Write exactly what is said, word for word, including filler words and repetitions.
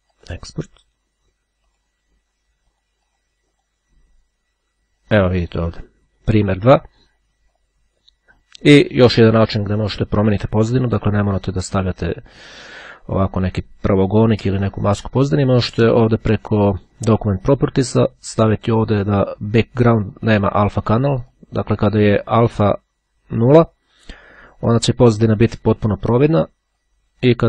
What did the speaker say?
Export. Evo vidite ovdje, primjer dva. I još jedan način gdje možete promijeniti pozadinu, dakle ne morate da stavljate ovako neki pravogonik ili neku masku pozadine, možete ovdje preko Document Propertiesa staviti ovdje da background nema alfa kanal, dakle kada je alfa nula, onda će pozadina biti potpuno providna i kad